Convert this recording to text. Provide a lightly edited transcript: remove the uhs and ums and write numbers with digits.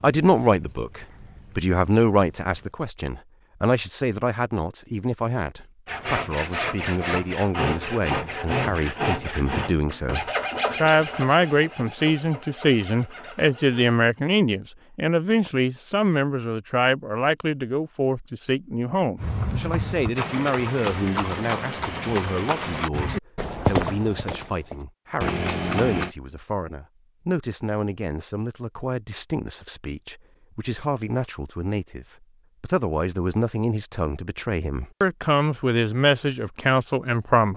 I did not write the book, but you have no right to ask the question, and I should say that I had not, even if I had. Patrov was speaking of Lady Ongar in this way, and Harry hated him for doing so. Tribes migrate from season to season, as did the American Indians, and eventually some members of the tribe are likely to go forth to seek new homes. Shall I say that if you marry her whom you have now asked to join her lot with yours, there will be no such fighting? Harry, knowing that he was a foreigner, noticed now and again some little acquired distinctness of speech, which is hardly natural to a native. But otherwise there was nothing in his tongue to betray him. Here comes with his message of counsel and promise.